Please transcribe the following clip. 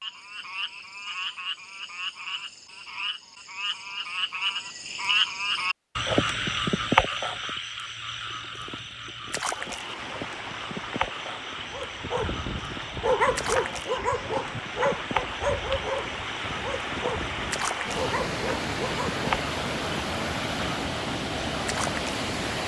(no speech)